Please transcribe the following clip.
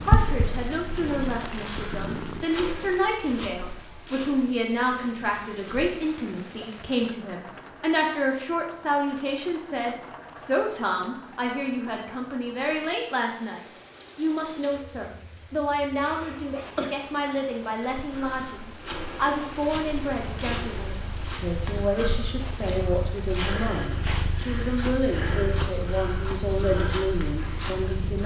Partridge had no sooner left Mr. Jones than Mr. Nightingale, with whom he had now contracted a great intimacy, came to him, and after a short salutation said, "So, Tom, I hear you had company very late last night." "You must know, sir, though I am now reduced to get my living by letting lodgings, I was born and bred a gentlewoman." Taking whether she should say what was in her mind, she was unwilling to irritate one who was already gloomy and despondent enough.